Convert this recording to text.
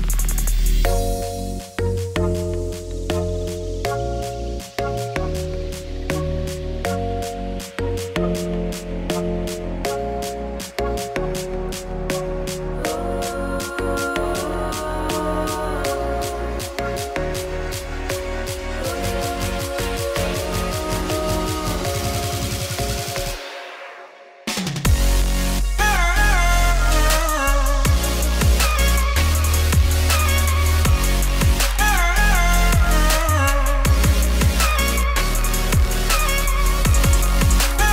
(no speech)